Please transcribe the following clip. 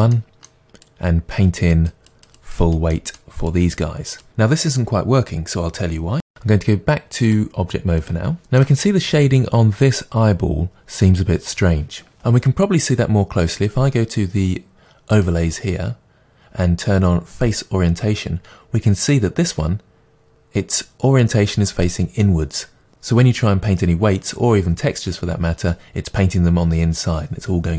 and paint in full weight for these guys. Now this isn't quite working, so I'll tell you why. I'm going to go back to object mode for now. Now we can see the shading on this eyeball seems a bit strange, and we can probably see that more closely if I go to the overlays here and turn on face orientation. We can see that this one, its orientation is facing inwards. So when you try and paint any weights or even textures for that matter, it's painting them on the inside and it's all going